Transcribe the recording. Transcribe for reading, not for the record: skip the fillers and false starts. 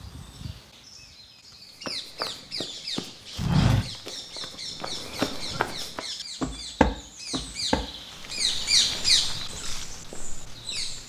(no speech)